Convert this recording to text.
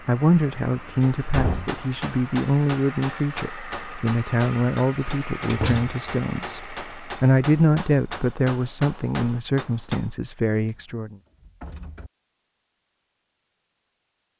I wondered how it came to pass that he should be the only living creature in a town where all the people were turned to stones, and I did not doubt but there was something in the circumstances very extraordinary.